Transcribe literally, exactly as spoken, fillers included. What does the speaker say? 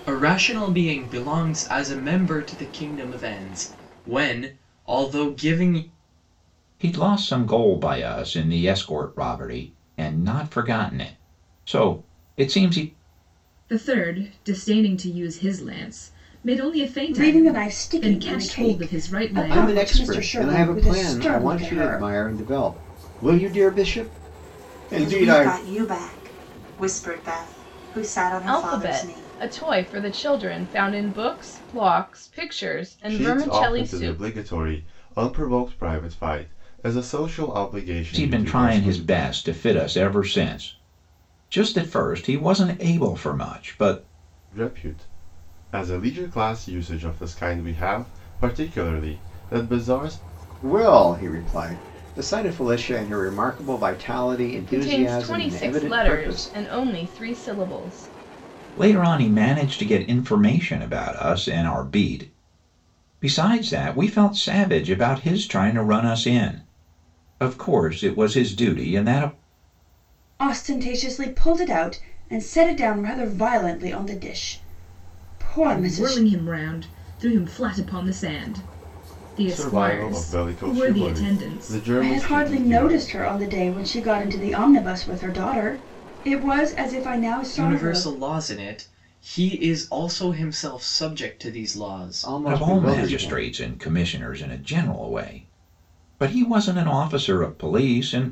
A rational being belongs as a member to the kingdom of ends, when, although giving... He'd lost some gold by us in the escort robbery, and not forgotten it. So, it seems he... The third, disdaining to use his lance, made only a feint at him, and catched hold of his right leg. I'm an expert, and I have a plan I want you to admire and develop. Will you, dear Bishop? Indeed, I... got you back, whispered Beth, who sat on her Alphabet, father's knee. A toy for the children found in books, blocks, pictures, and vermicelli soup. The obligatory, unprovoked private fight as a social obligation. He's been trying his best to fit us ever since. Just at first, he wasn't able for much, but... Repute. As a leisure class usage of this kind we have, particularly, that bazaars... Well, he replied, the sight of Felicia and her remarkable vitality, enthusiasm, and evident letters purpose... and only three syllables. Later on, he managed to get information about us and our beat. Besides that, we felt savage about his trying to run us in. Of course, it was his duty, and that... ostentatiously pulled it out and set it down rather violently on the dish. Poor Missus Whirling him round, threw him flat upon the sand. The esquires, who were the attendants... I had hardly noticed her on the day when she got into the omnibus with her daughter. It was as if I now saw universal her. Laws in it. He is also himself subject to these laws. Almost of all magistrates and commissioners in a general way. But he wasn't an officer of police, and